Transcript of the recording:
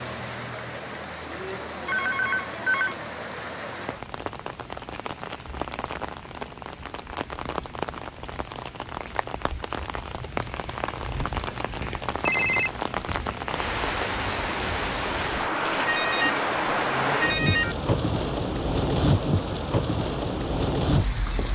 (no speech)